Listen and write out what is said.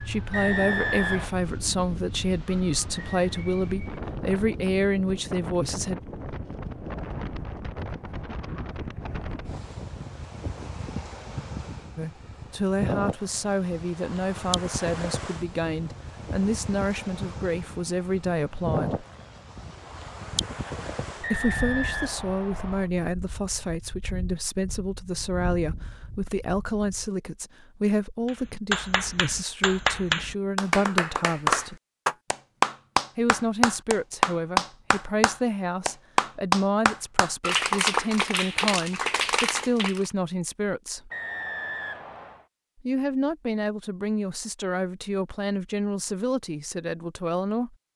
She played over every favourite song that she had been used to play to Willoughby, every air in which their voices had... till her heart was so heavy that no farther sadness could be gained, and this nourishment of grief was every day applied. If we furnish the soil with ammonia and the phosphates which are indispensable to the cerealia, with the alkaline silicates, we have all the conditions necessary to ensure an abundant harvest. He was not in spirits, however. He praised their house, admired its prospect, was attentive and kind, but still he was not in spirits. "You have not been able to bring your sister over to your plan of general civility," said Edward to Eleanor.